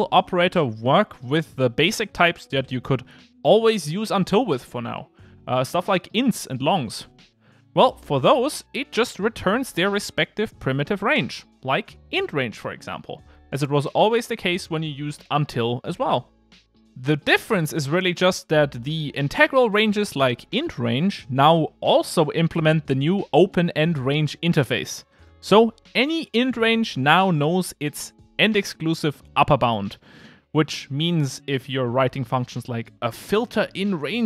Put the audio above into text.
operator work with the basic types that you could always use until with for now. Stuff like ints and longs. Well, for those, it just returns their respective primitive range, like int range for example, as it was always the case when you used until as well. The difference is really just that the integral ranges like int range now also implement the new open-end range interface. So any int range now knows its end-exclusive upper bound, which means if you're writing functions like a filter in range